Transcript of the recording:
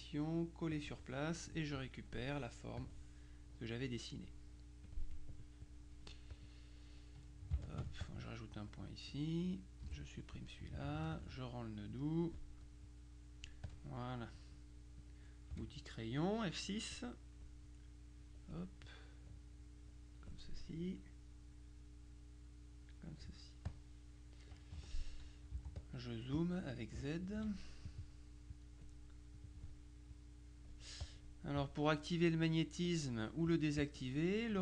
coller sur place et je récupère la forme que j'avais dessinée. Hop, je rajoute un point ici, je supprime celui-là, je rends le nœud doux. Voilà. Outil crayon, F6. Hop. Comme ceci. Comme ceci. Je zoome avec Z. Alors pour activer le magnétisme ou le désactiver,